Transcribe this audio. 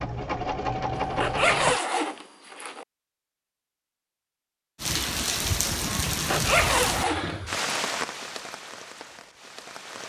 (no speech)